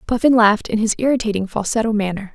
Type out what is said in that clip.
Puffin laughed in his irritating falsetto manner.